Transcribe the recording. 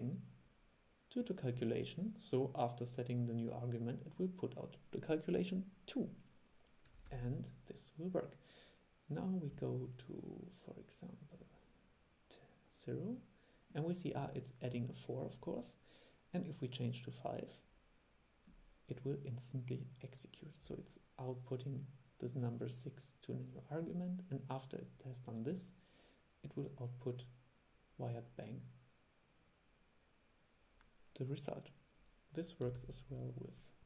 to the calculation. So after setting the new argument, it will put out the calculation 2. And this will work. Now we go to, for example, 0, and we see it's adding a 4, of course. And if we change to 5, it will instantly execute. So it's outputting this number 6 to a new argument, and after it has done this, it will output via bang the result. This works as well with